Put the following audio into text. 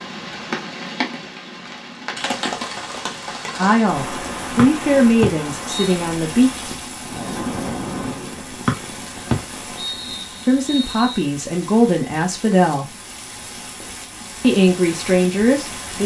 Aisle, 3 fair maidens sitting on the beach. Crimson poppies and golden asphodel. The angry strangers.